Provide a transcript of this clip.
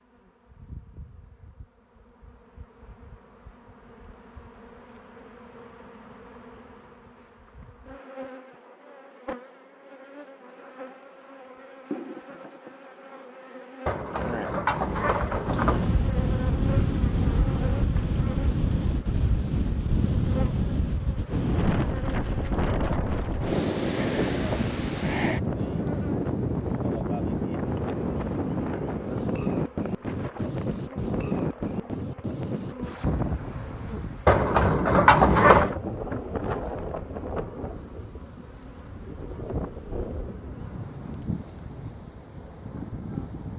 (no speech)